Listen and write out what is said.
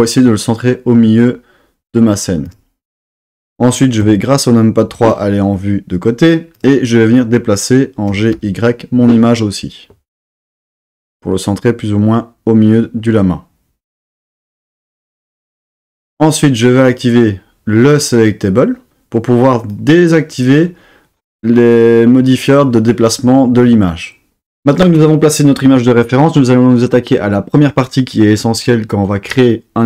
vais essayer de le centrer au milieu de ma scène. Ensuite, je vais, grâce au numpad 3, aller en vue de côté, et je vais venir déplacer en GY mon image aussi, pour le centrer plus ou moins au milieu du lama. Ensuite, je vais activer le Selectable, pour pouvoir désactiver les modifiers de déplacement de l'image. Maintenant que nous avons placé notre image de référence, nous allons nous attaquer à la première partie qui est essentielle quand on va créer un